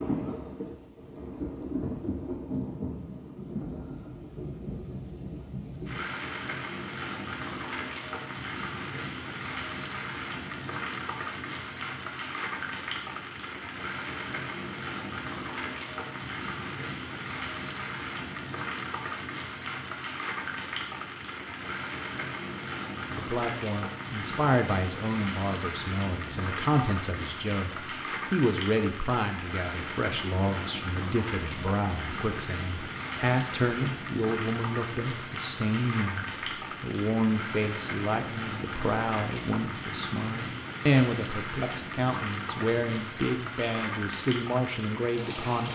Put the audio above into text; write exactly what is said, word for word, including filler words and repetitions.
Platform, inspired by his own barbarous melodies and the contents of his jug, he was ready primed to gather fresh logs from the diffident brow of quicksand. Half turning, the old woman looked up at the stony man, her worn face lightening with a proud and wonderful smile. And with a perplexed countenance, wearing a big badge with city marshal engraved upon it,